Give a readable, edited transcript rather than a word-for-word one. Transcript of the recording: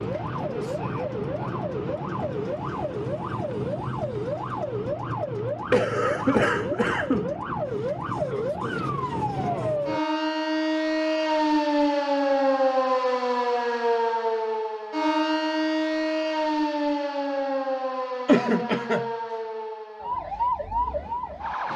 (no speech)